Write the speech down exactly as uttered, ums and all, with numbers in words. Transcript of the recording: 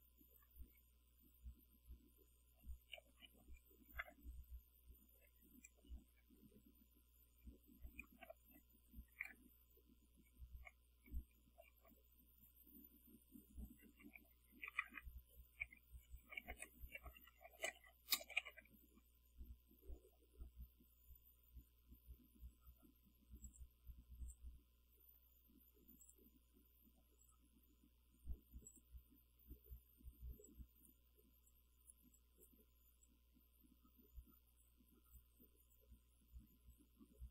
(no speech)